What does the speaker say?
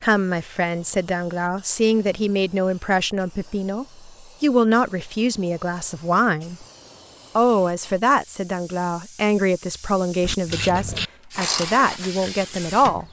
"Come, my friend," said Danglars, seeing that he made no impression on Peppino, "you will not refuse me a glass of wine?" "Oh, as for that," said Danglars, angry at this prolongation of the jest, "as for that, you won't get them at all.